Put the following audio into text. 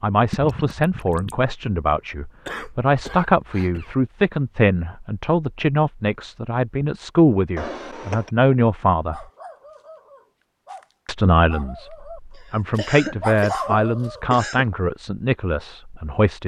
I myself was sent for and questioned about you, but I stuck up for you through thick and thin and told the tchinovniks that I had been at school with you and had known your father. Western Islands, and from Cape de Verde Islands cast anchor at St. Nicholas and hoisted